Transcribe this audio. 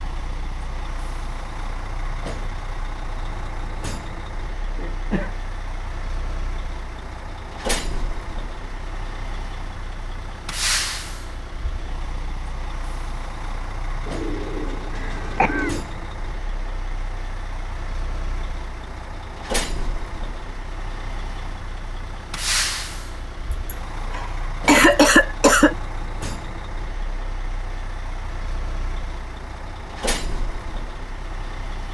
(no speech)